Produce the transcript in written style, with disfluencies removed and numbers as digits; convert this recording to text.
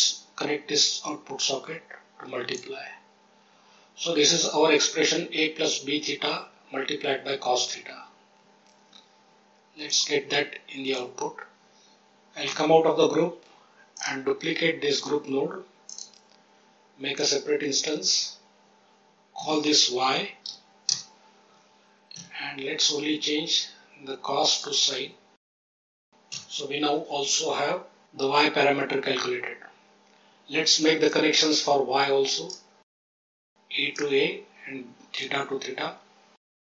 connect this output socket to multiply. So this is our expression A plus B theta multiplied by cos theta. Let's get that in the output. I'll come out of the group and duplicate this group node, make a separate instance, call this Y, and let's only change the cos to sin. So we now also have the Y parameter calculated. Let's make the connections for Y also, A to A and theta to theta.